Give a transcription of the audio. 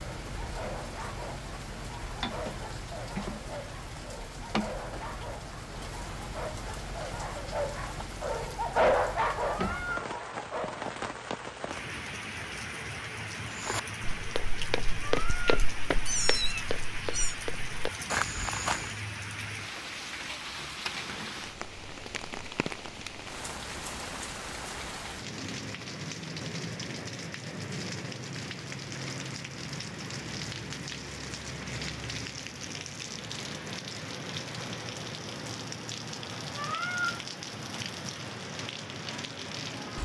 (no speech)